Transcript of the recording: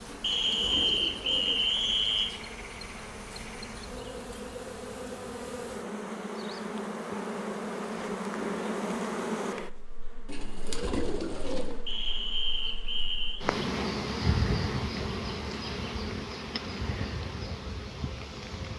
(no speech)